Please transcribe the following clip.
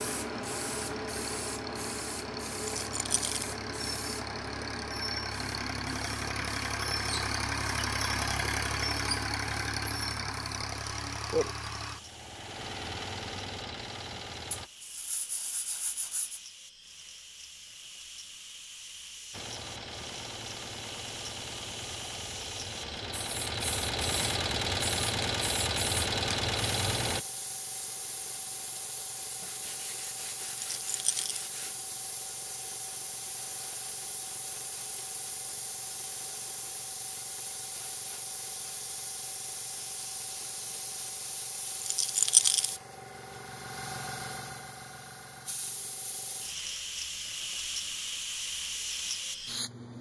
(no speech)